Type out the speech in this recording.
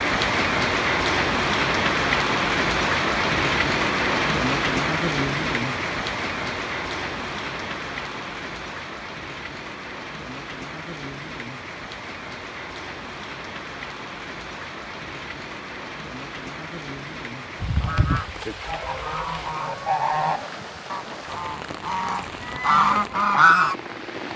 (no speech)